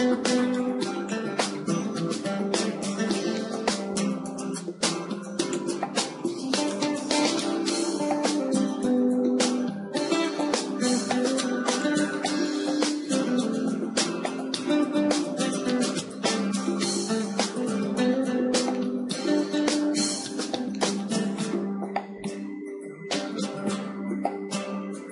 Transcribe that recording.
(no speech)